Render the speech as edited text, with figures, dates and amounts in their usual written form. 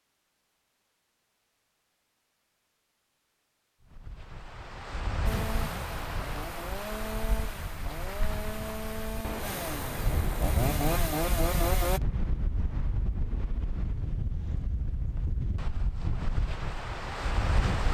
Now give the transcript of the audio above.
(no speech)